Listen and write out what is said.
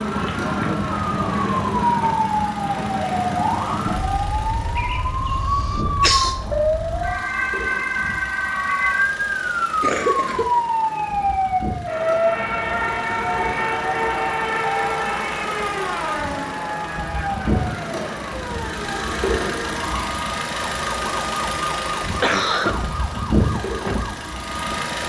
(no speech)